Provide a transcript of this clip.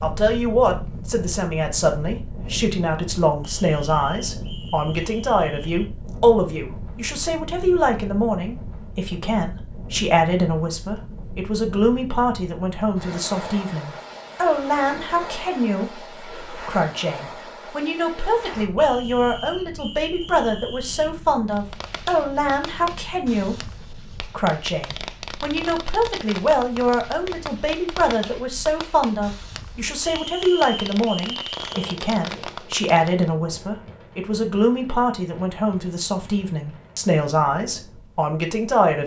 "I'll tell you what," said the Psammead suddenly, shooting out its long snail's eyes, "I'm getting tired of you, all of you. You shall say whatever you like in the morning, if you can," she added in a whisper. It was a gloomy party that went home through the soft evening. "Oh, Lan, how can you?" cried Jane, "when you know perfectly well you're our own little baby brother that we're so fond of." "Oh, Lan, how can you?" cried Jane, "when you know perfectly well you're our own little baby brother that we're so fond of." "You shall say whatever you like in the morning, if you can," she added in a whisper. It was a gloomy party that went home through the soft evening. Snail's eyes, "I'm getting tired of